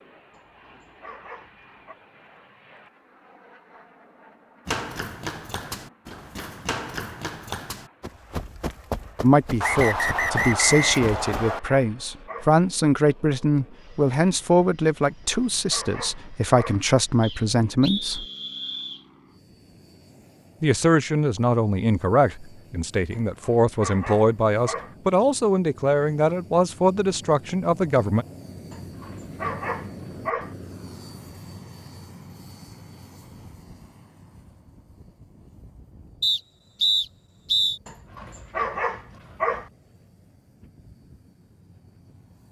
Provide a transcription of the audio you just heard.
Might be thought to be satiated with praise. France and Great Britain will henceforward live like two sisters, if I can trust my presentiments. The assertion is not only incorrect in stating that force was employed by us, but also in declaring that it was for the destruction of the government.